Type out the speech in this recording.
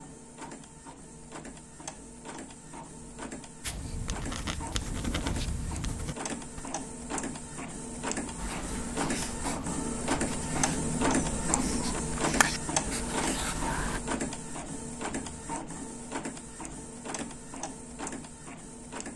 (no speech)